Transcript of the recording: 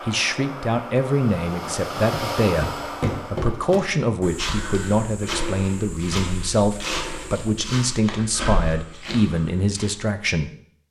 he shrieked out every name except that of Dea, a precaution of which he could not have explained the reason himself, but which instinct inspired even in his distraction.